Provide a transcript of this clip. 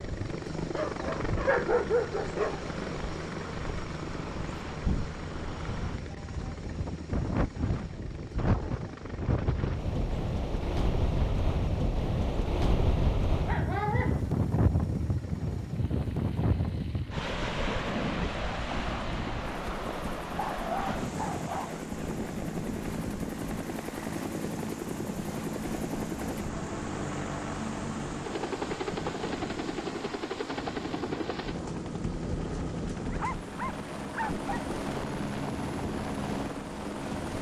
(no speech)